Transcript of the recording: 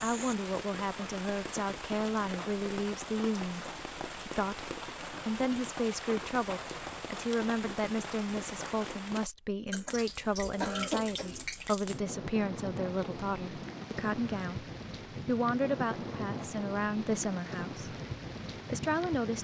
I wonder what will happen to her if South Carolina really leaves the Union, he thought, and then his face grew troubled as he remembered that Mr. and Mrs. Fulton must be in great trouble and anxiety over the disappearance of their little daughter, Cotton Gown, who wandered about the paths and around the summer house. Estralla noticed